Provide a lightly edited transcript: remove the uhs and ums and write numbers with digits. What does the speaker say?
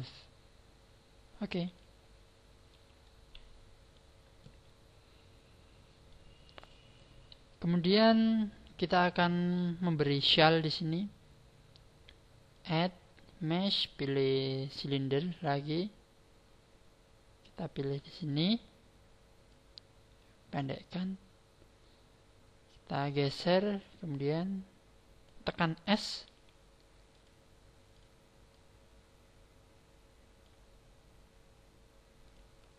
Okay. Kemudian kita akan memberi shell di sini. Add mesh, pilih silinder lagi. Kita pilih di sini. Pendekkan. Kita geser, kemudian tekan S.